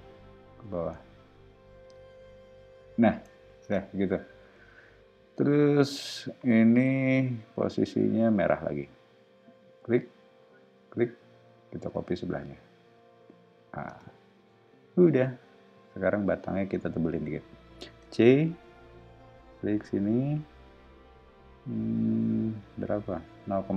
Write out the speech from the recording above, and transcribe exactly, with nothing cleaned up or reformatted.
ke bawah. Nah, sudah gitu. Terus ini posisinya merah lagi. Klik, klik, kita copy sebelahnya. Nah, udah. Sekarang batangnya kita tebelin dikit. C, klik sini. Hmm, berapa? nol koma